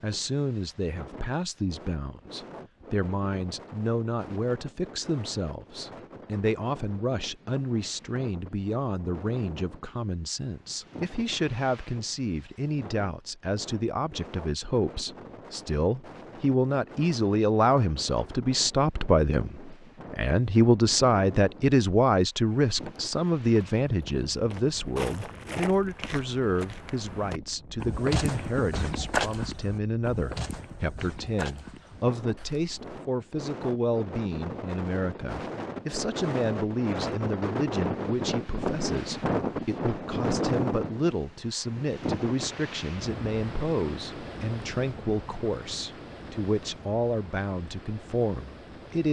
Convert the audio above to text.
As soon as they have passed these bounds, their minds know not where to fix themselves, and they often rush unrestrained beyond the range of common sense. If he should have conceived any doubts as to the object of his hopes, still he will not easily allow himself to be stopped by them, and he will decide that it is wise to risk some of the advantages of this world in order to preserve his rights to the great inheritance promised him in another. Chapter 10 of the taste for physical well-being in America. If such a man believes in the religion which he professes, it will cost him but little to submit to the restrictions it may impose, and tranquil course to which all are bound to conform.